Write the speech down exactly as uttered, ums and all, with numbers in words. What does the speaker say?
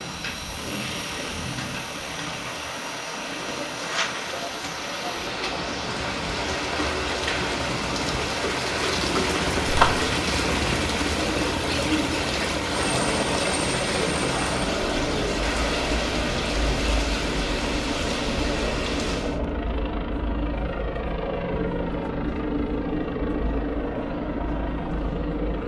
(no speech)